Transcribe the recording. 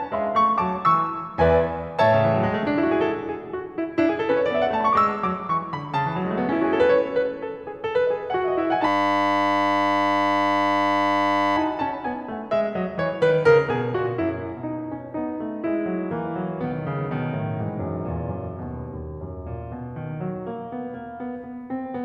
(no speech)